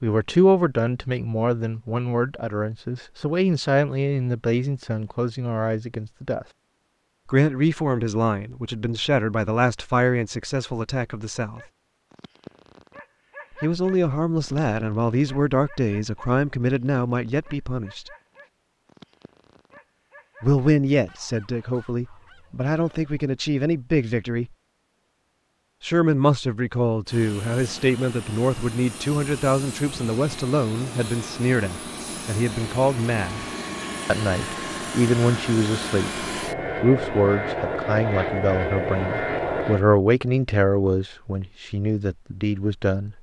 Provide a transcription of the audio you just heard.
We were too overdone to make more than one-word utterances, so waiting silently in the blazing sun, closing our eyes against the dusk. Grant reformed his line, which had been shattered by the last fiery and successful attack of the South. He was only a harmless lad, and while these were dark days, a crime committed now might yet be punished. "We'll win yet," said Dick hopefully, "but I don't think we can achieve any big victory." Sherman must have recalled, too, how his statement that the North would need 200,000 troops in the West alone had been sneered at, and he had been called mad. That night, even when she was asleep, Ruth's words had clanged like a bell in her brain. What her awakening terror was when she knew that the deed was done.